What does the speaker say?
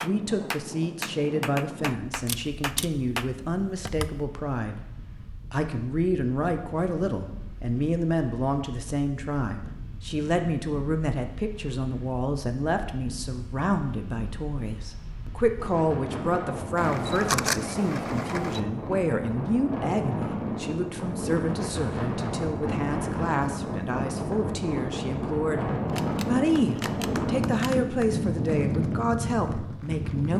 We took the seats shaded by the fence, and she continued with unmistakable pride, "I can read and write quite a little, and me and the men belong to the same tribe." She led me to a room that had pictures on the walls and left me surrounded by toys. A quick call which brought the Frau Wirthin to the scene of confusion, where, in mute agony, she looked from servant to servant until, with hands clasped and eyes full of tears, she implored, "Marie, take the higher place for the day, and with God's help, make no